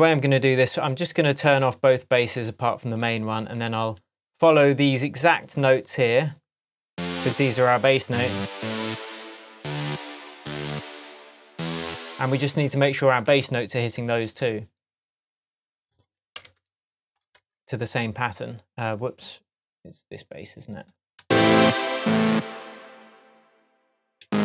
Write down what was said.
The way I'm going to do this, I'm just going to turn off both basses apart from the main one, and then I'll follow these exact notes here, because these are our bass notes. And we just need to make sure our bass notes are hitting those too, to the same pattern. Whoops, it's this bass, isn't it?